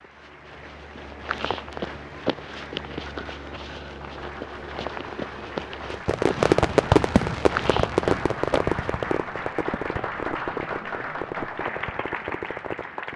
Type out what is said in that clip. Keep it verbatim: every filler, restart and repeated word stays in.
(no speech)